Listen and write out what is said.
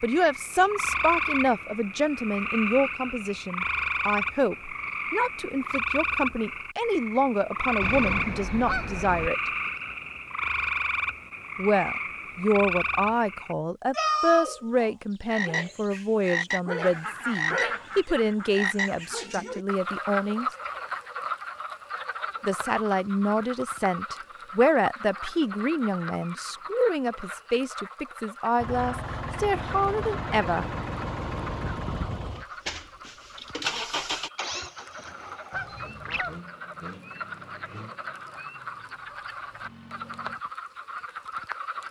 but you have some spark enough of a gentleman in your composition, I hope, not to inflict your company any longer upon a woman who does not desire it. Well, you're what I call a first-rate companion for a voyage down the Red Sea," he put in, gazing abstractedly at the awning. The satellite nodded assent, whereat the pea-green young man, screwing up his face to fix his eyeglass, stared harder than ever.